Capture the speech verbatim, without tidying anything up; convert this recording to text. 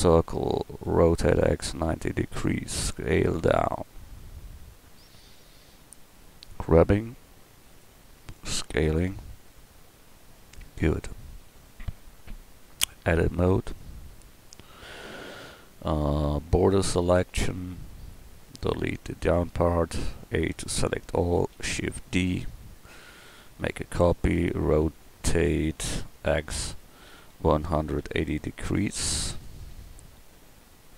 circle, rotate X ninety degrees, scale down. Grabbing, scaling, good. Edit mode, uh, border selection, delete the down part, A to select all, Shift D, make a copy, rotate X one hundred eighty degrees,